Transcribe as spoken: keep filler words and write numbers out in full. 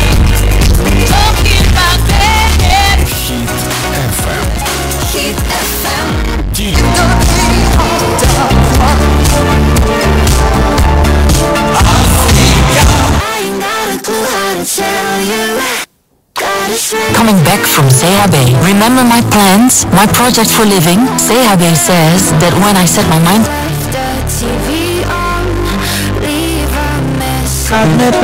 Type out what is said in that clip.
Talking about that. Hit эф эм. Hit эф эм. Ди. Coming back from Seyabe, remember my plans, my project for living? Seyabe says that when I set my mind...